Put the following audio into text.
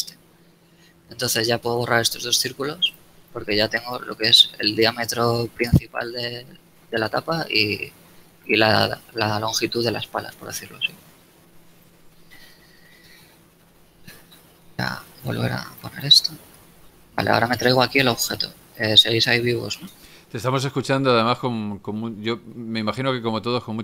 Entonces ya puedo borrar estos dos círculos porque ya tengo lo que es el diámetro principal de la tapa y la longitud de las palas, por decirlo así. Ya volver a poner esto. Vale, ahora me traigo aquí el objeto. Seguís ahí vivos, ¿no? Te estamos escuchando además yo me imagino que como todos con